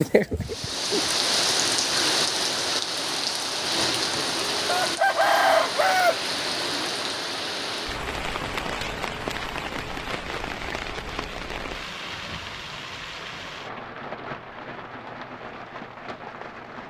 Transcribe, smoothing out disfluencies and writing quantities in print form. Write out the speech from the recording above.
(no speech)